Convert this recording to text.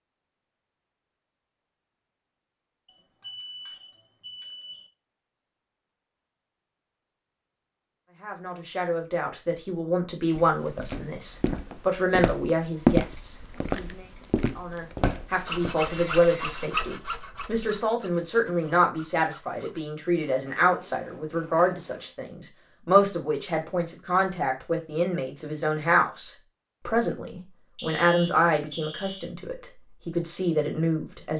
I have not a shadow of doubt that he will want to be one with us in this. But remember, we are his guests. His name and honor have to be vaulted as well as his safety. Mr. Salton would certainly not be satisfied at being treated as an outsider with regard to such things, most of which had points of contact with the inmates of his own house. Presently, when Adam's eye became accustomed to it, he could see that it moved as